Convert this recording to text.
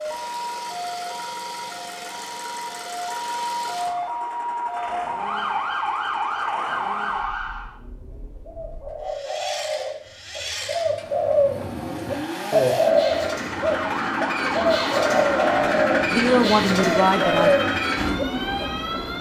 Wanting me to ride, but